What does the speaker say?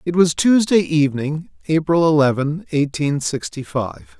It was Tuesday evening, April 11, 1865.